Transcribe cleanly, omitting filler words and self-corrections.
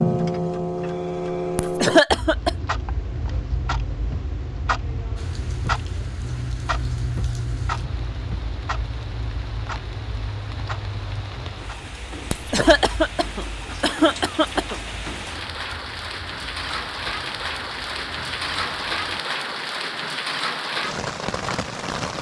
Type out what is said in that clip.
(no speech)